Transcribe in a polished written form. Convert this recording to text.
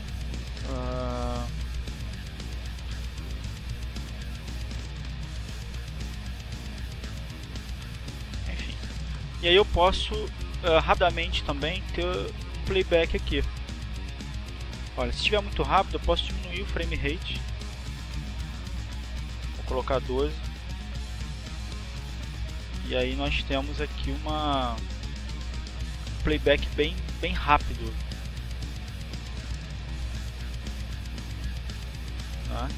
Enfim. E aí eu posso rapidamente também ter playback aqui. Olha, se estiver muito rápido eu posso diminuir o frame rate. Vou colocar 12. E aí nós temos aqui uma playback bem rápido. Tá?